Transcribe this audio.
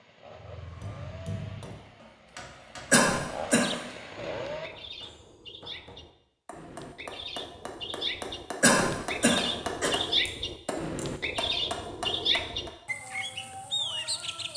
(no speech)